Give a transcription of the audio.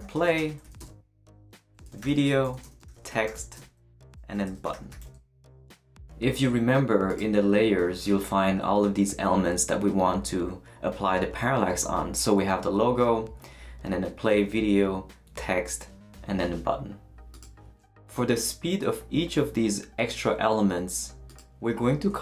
play, video, text, and then button. If you remember, in the layers you'll find all of these elements that we want to apply the parallax on. So we have the logo, and then the play, video, text, and then the button. For the speed of each of these extra elements, we're going to